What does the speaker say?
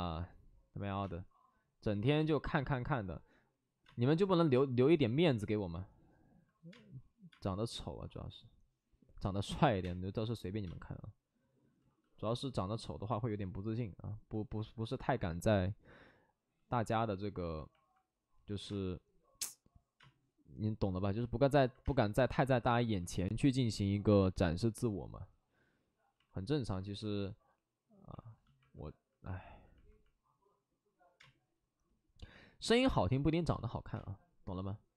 他妈的，整天就看的，你们就不能留一点面子给我们？长得丑啊，主要是长得帅一点就倒是随便你们看啊。主要是长得丑的话会有点不自信啊，不是太敢在大家的这个就是你懂的吧？就是不敢太在大家眼前去进行一个展示自我嘛，很正常。其实声音好听不一定长得好看啊，懂了吗？